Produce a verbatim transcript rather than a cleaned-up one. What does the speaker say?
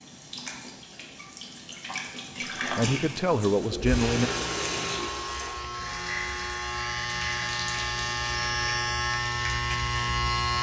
And he could tell her what was generally meant.